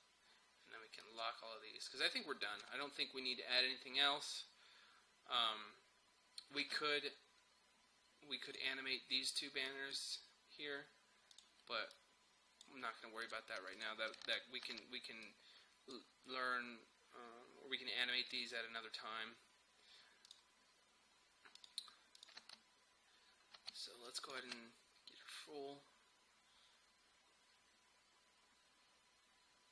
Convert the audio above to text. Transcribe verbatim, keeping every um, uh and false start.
And then we can lock all of these, because I think we're done. I don't think we need to add anything else. Um, we could we could animate these two banners here, but I'm not going to worry about that right now. That that we can we can learn, um, or we can animate these at another time. So let's go ahead and get her full.